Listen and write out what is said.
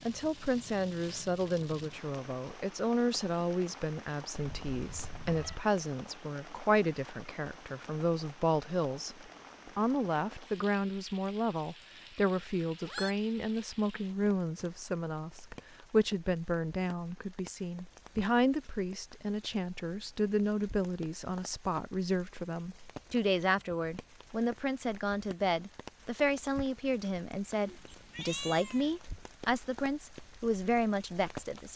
Until Prince Andrew settled in Bogucharovo, its owners had always been absentees, and its peasants were quite a different character from those of Bald Hills. On the left, the ground was more level. There were fields of grain, and the smoking ruins of Semenovsk, which had been burned down, could be seen. Behind the priest and a chanter stood the notabilities on a spot reserved for them. 2 days afterward, when the prince had gone to bed, the fairy suddenly appeared to him and said, "Dislike me?" asked the prince, who was very much vexed at this